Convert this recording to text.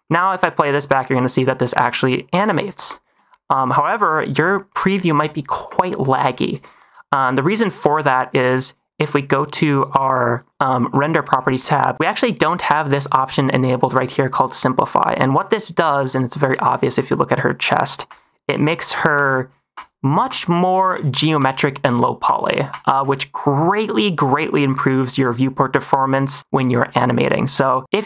Now, if I play this back, you're going to see that this actually animates. However, your preview might be quite laggy. The reason for that is if we go to our render properties tab, we actually don't have this option enabled right here called simplify. And what this does, and it's very obvious if you look at her chest, it makes her much more geometric and low poly, which greatly improves your viewport performance when you're animating. So if